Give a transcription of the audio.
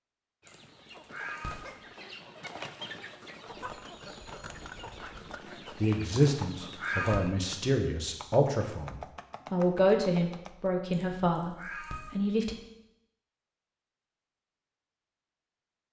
The existence of our mysterious ultraphone. I will go to him, broke in her father, and you lift